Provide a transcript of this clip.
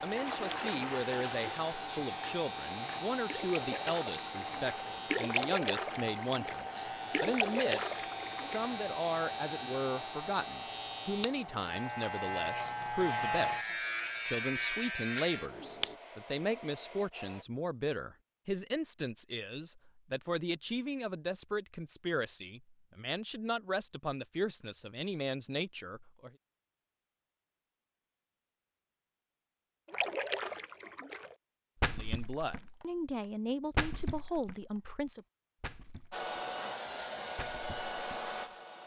A man shall see where there is a house full of children, one or two of the eldest respectful, and the youngest made wantons, but in the midst some that are as it were forgotten, who many times, nevertheless, prove the best, children sweet in labours, that they make misfortunes more bitter. His instance is, that for the achieving of a desperate conspiracy, a man should not rest upon the fierceness of any man's nature, or in blood. The day enabled me to behold the unprincipled